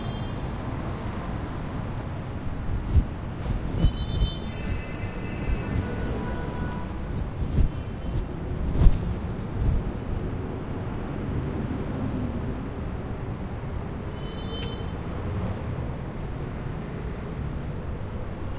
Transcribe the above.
(no speech)